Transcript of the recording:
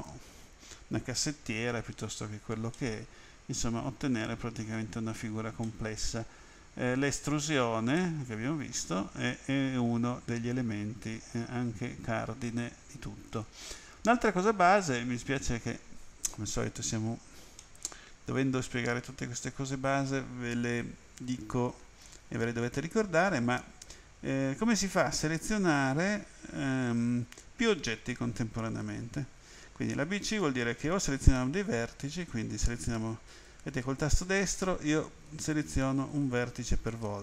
una cassettiera piuttosto che quello che è, insomma ottenere praticamente una figura complessa. L'estrusione che abbiamo visto è uno degli elementi anche cardine di tutto. Un'altra cosa base, mi spiace che come al solito stiamo dovendo spiegare tutte queste cose base, ve le dico e ve le dovete ricordare, ma come si fa a selezionare più oggetti contemporaneamente? Quindi la BC vuol dire che o selezioniamo dei vertici, quindi selezioniamo, vedete col tasto destro io seleziono un vertice per volta.